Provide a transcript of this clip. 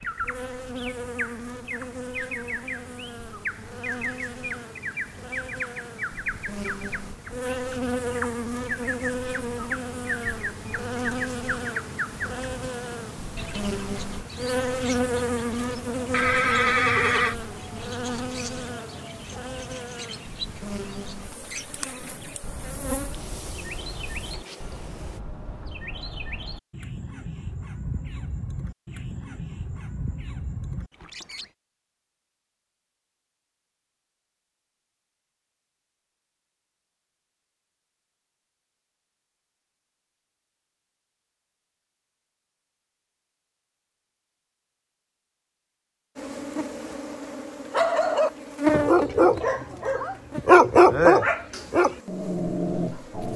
(no speech)